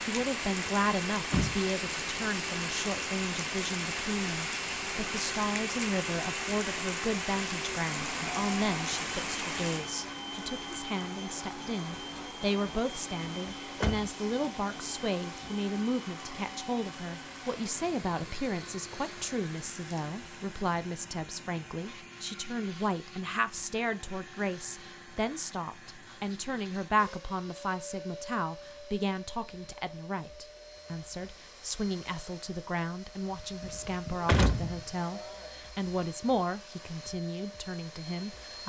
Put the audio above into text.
He would have been glad enough to be able to turn from the short range of vision between them, but the stars and river afforded her good vantage ground, and on them she fixed her gaze. She took his hand and stepped in. They were both standing, and as the little bark swayed, he made a movement to catch hold of her. "What you say about appearance is quite true, Miss Savell," replied Miss Tebbs frankly. She turned white and half stared toward Grace, then stopped, and turning her back upon the Phi Sigma Tau, began talking to Edna Wright. Answered, swinging Ethel to the ground and watching her scamper off to the hotel. "And what is more," he continued, turning to him,